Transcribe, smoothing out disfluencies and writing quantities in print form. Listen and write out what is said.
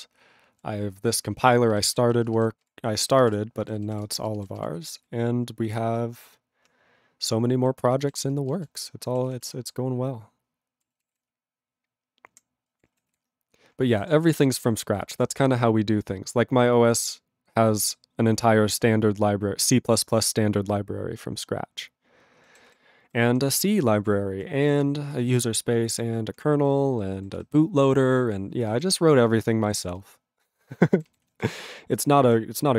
I have this compiler I started, but now it's all of ours. And we have so many more projects in the works. It's going well. But yeah, everything's from scratch. That's kind of how we do things. Like my OS has an entire standard library, C++ standard library from scratch. And a C library, and a user space, and a kernel, and a bootloader, and yeah, I just wrote everything myself. It's not a